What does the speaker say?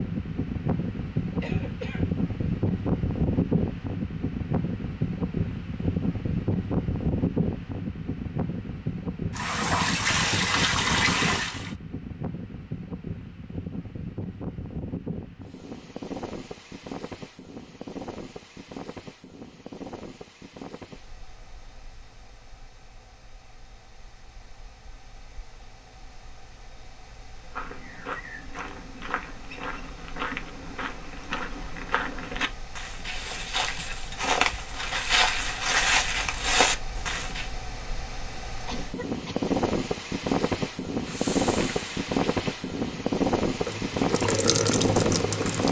(no speech)